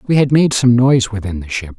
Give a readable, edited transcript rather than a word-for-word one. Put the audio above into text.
We had made some noise within the ship,